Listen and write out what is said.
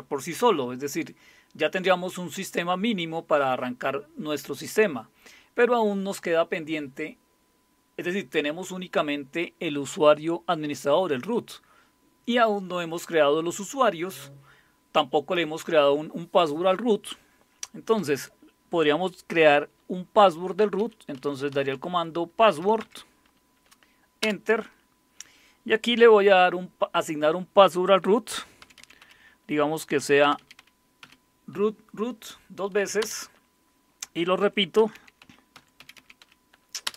por sí solo, es decir, ya tendríamos un sistema mínimo para arrancar nuestro sistema, pero aún nos queda pendiente, es decir, tenemos únicamente el usuario administrador, el root, y aún no hemos creado los usuarios, tampoco le hemos creado un password al root. Entonces podríamos crear un password del root, entonces daría el comando password, enter, y aquí le voy a asignar un password al root, digamos que sea root 2 veces, y lo repito,